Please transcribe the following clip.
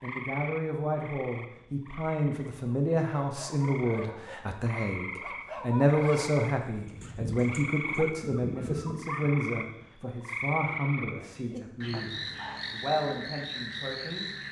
In the gallery of Whitehall, he pined for the familiar house in the wood at The Hague, and never was so happy as when he could quit the magnificence of Windsor for his far humbler seat at Mead. Well-intentioned persons